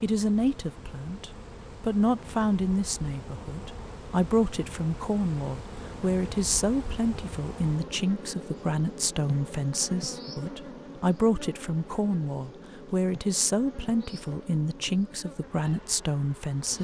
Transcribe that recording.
It is a native plant, but not found in this neighbourhood. I brought it from Cornwall, where it is so plentiful in the chinks of the granite stone fences. I brought it from Cornwall, where it is so plentiful in the chinks of the granite stone fences.